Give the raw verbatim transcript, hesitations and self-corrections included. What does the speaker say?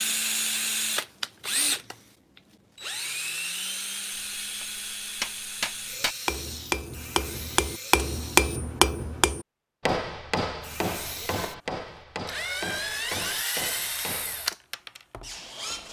(no speech)